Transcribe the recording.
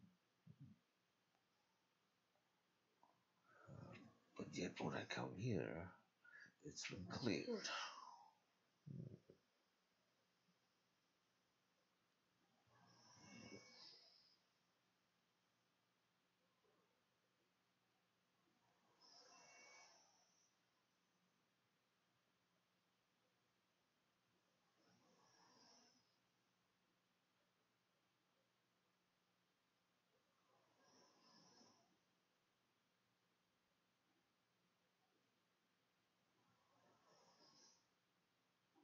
But yet when I come here, it's been cleared.